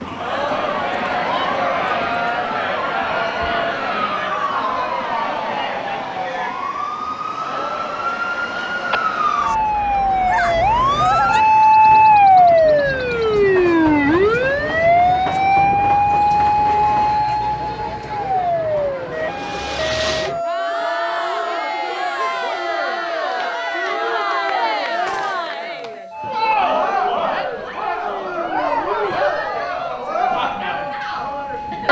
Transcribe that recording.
(no speech)